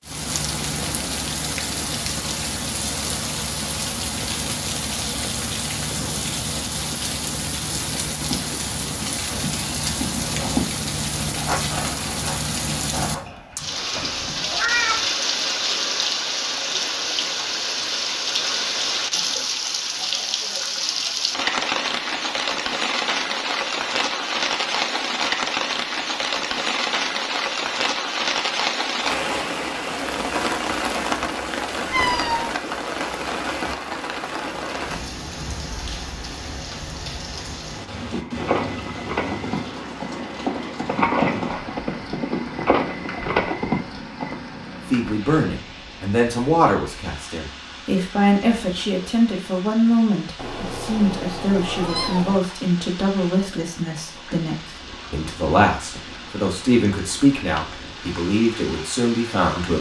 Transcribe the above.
Feebly burning, and then some water was cast in. If by an effort she attempted for one moment, it seemed as though she were convulsed into double restlessness the next. Into the last, for though Stephen could speak now, he believed it would soon be found to have